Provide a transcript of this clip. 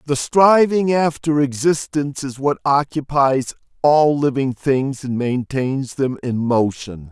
The striving after existence is what occupies all living things and maintains them in motion.